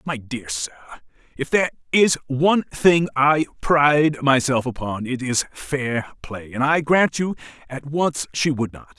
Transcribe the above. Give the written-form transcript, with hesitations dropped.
My dear sir, if there is one thing I pride myself upon, it is fair play, and I grant you at once she would not.